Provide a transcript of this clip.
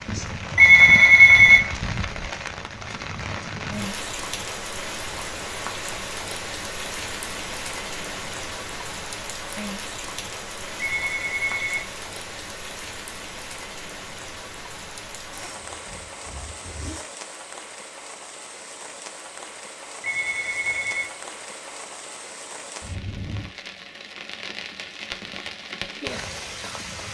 Here.